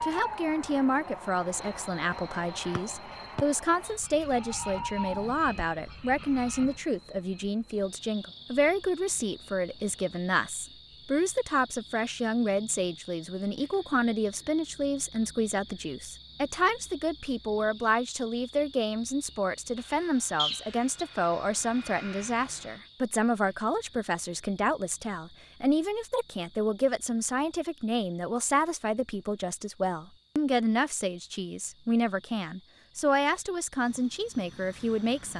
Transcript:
To help guarantee a market for all this excellent apple pie cheese, the Wisconsin State Legislature made a law about it, recognizing the truth of Eugene Field's jingle. A very good receipt for it is given thus. Bruise the tops of fresh young red sage leaves with an equal quantity of spinach leaves and squeeze out the juice. At times the good people were obliged to leave their games and sports to defend themselves against a foe or some threatened disaster. But some of our college professors can doubtless tell, and even if they can't, they will give it some scientific name that will satisfy the people just as well. We can get enough sage cheese. We never can. So I asked a Wisconsin cheesemaker if he would make some.